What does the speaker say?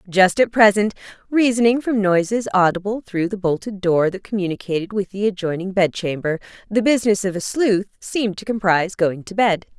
Just at present, reasoning from noises audible through the bolted door that communicated with the adjoining bedchamber, the business of a sleuth seemed to comprise going to bed.